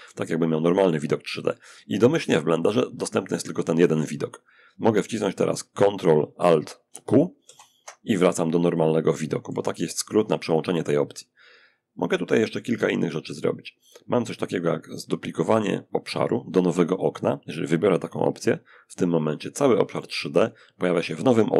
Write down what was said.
tak jakbym miał normalny widok 3D. I domyślnie w Blenderze dostępny jest tylko ten jeden widok. Mogę wcisnąć teraz Ctrl-Alt-Q i wracam do normalnego widoku, bo taki jest skrót na przełączenie tej opcji. Mogę tutaj jeszcze kilka innych rzeczy zrobić. Mam coś takiego jak zduplikowanie obszaru do nowego okna. Jeżeli wybiorę taką opcję, w tym momencie cały obszar 3D pojawia się w nowym